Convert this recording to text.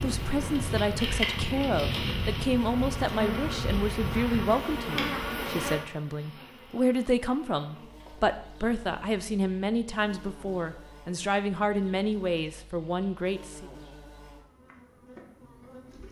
Those presents that I took such care of, that came almost at my wish and were so dearly welcome to me, she said, trembling. Where did they come from? But, Bertha, I have seen him many times before, and striving hard in many ways for one great city.